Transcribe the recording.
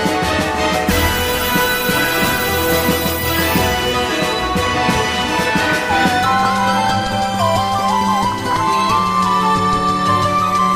(no speech)